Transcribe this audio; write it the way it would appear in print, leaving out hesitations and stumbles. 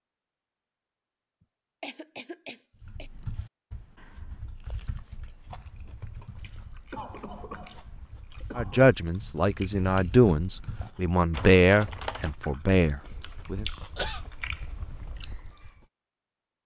Our judgments, like as in our doings, we mun bear and forbear with.